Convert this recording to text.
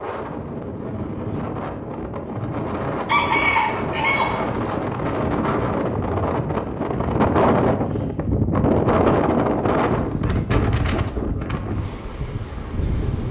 (no speech)